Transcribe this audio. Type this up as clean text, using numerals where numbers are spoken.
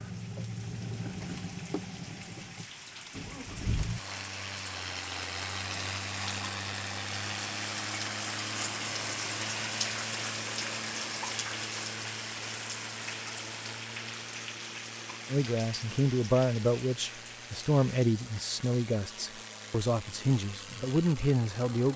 Grass and came to a barn about which the storm eddied in snowy gusts, was off its hinges, but wooden pins held the oak